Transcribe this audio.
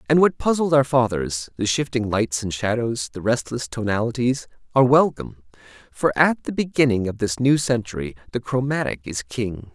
And what puzzled our fathers, the shifting lights and shadows, the restless tonalities, are welcome. For at the beginning of this new century, the chromatic is king.